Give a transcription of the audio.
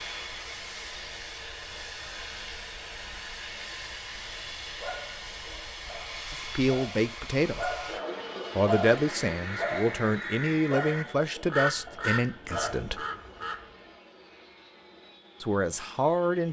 Peel baked potato, or the deadly sands will turn any living flesh to dust in an instant. Were as hard and